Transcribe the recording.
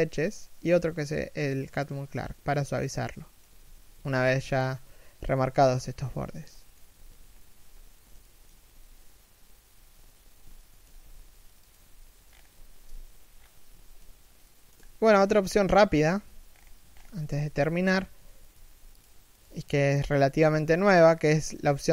Edges y otro que es el Catmull Clark para suavizarlo, una vez ya remarcados estos bordes. Bueno, otra opción rápida antes de terminar y que es relativamente nueva, que es la opción